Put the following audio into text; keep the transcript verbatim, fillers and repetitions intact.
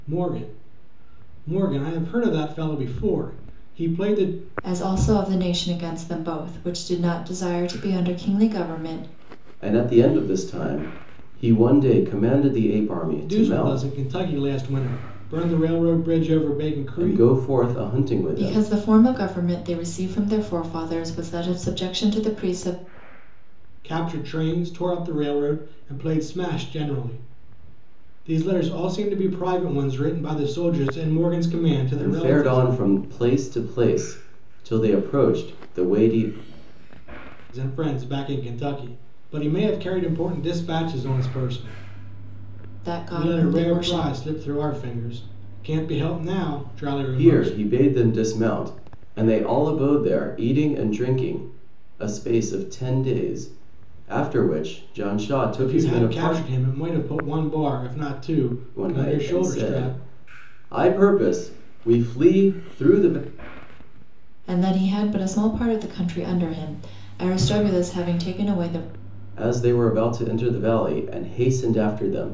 Morgan. Morgan, I have heard of that fellow before. He played the... As also of the nation against them both, which did not desire to be under kingly government. And at the end of this time, he one day commanded the ape army to mount... was in Kentucky last winter. Burn the railroad bridge over Bacon Creek. And go forth a-hunting with them. Because the form of government they received from their forefathers was that of subjection to the priests of... Captured trains, tore up the railroad, and played smash generally. These letters all seem to be private ones written by the soldiers in Morgan's command to their relatives. And fared on from place to place till they approached the weighty and friends back in Kentucky. But he may have carried important dispatches on his person. That God we let a rare prize slip through our fingers. Can't be helped now, dryly remarked. Here he bade them dismount, and they all abode there, eating and drinking, a space of ten days. After which John Shaw took his men apart. If you had captured him, it might have put one bar, if not two, on your shoulder strap. I purpose we flee through the... And that he had but a small part of the country under him, Aristobulus having taken away the... As they were about to enter the valley, and hastened after them,